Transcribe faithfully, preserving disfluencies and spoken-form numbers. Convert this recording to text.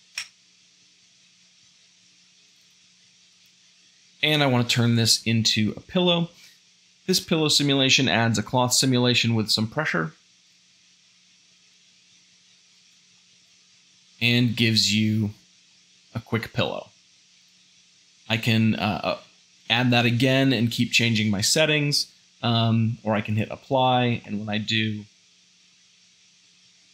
And I want to turn this into a pillow. This pillow simulation adds a cloth simulation with some pressure and gives you a quick pillow. I can uh, add that again and keep changing my settings, um, or I can hit apply, and when I do,